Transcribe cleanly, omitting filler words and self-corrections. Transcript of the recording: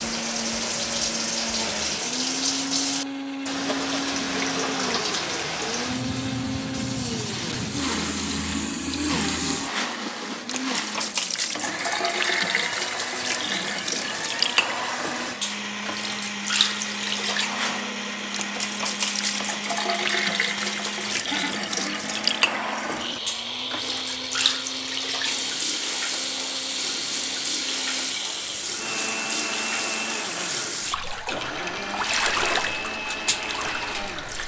(no speech)